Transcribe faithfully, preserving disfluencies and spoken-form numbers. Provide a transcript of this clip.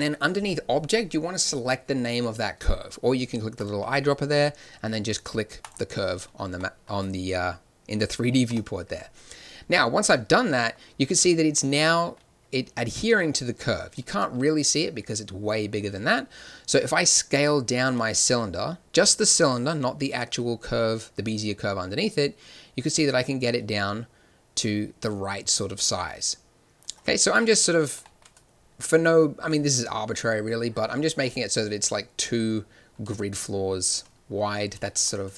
Then underneath object, you want to select the name of that curve, or you can click the little eyedropper there and then just click the curve on the on the uh, in the three D viewport there. Now, once I've done that, you can see that it's now it adhering to the curve. You can't really see it because it's way bigger than that. So if I scale down my cylinder, just the cylinder, not the actual curve, the Bezier curve underneath it, you can see that I can get it down to the right sort of size. Okay, so I'm just sort of For no, I mean, this is arbitrary really, but I'm just making it so that it's like two grid floors wide. That's sort of